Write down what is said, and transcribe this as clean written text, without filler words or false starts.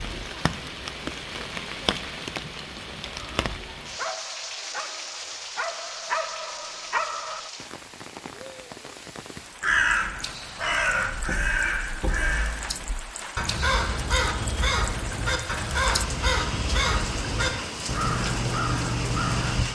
(no speech)